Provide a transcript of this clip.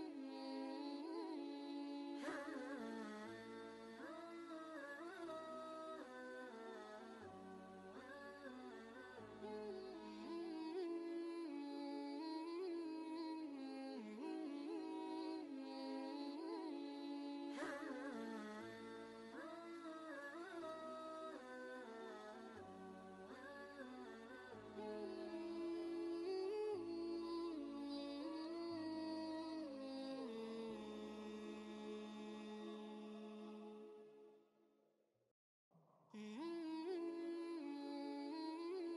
(no speech)